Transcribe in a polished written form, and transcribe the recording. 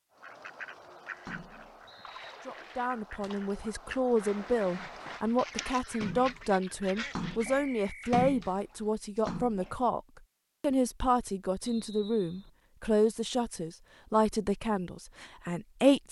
Dropped down upon him with his claws and bill, and what the cat and dog done to him was only a flay bite to what he got from the cock. He and his party got into the room, closed the shutters, lighted the candles, and ate